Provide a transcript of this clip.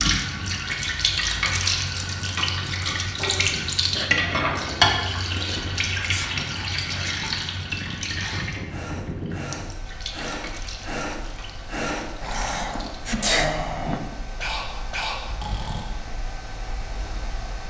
(no speech)